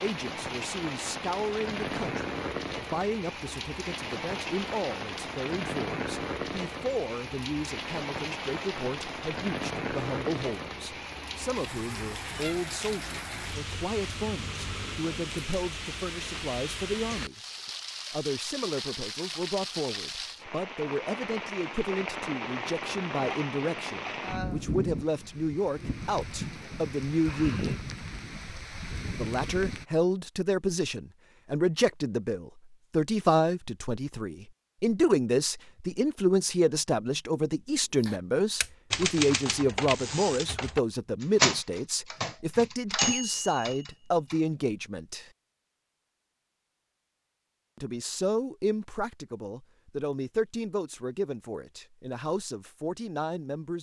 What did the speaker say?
Agents were seen scouring the country, buying up the certificates of the debt in all its varied forms, before the news of Hamilton's great report had reached the humble holders, some of whom were old soldiers or quiet farmers who had been compelled to furnish supplies for the army. Other similar proposals were brought forward, but they were evidently equivalent to rejection by indirection, which would have left New York out of the new Union. The latter held to their position and rejected the bill, 35 to 23. In doing this, the influence he had established over the eastern members, with the agency of Robert Morris with those of the Middle States, effected his side of the engagement. To be so impracticable that only 13 votes were given for it in a House of 49 members.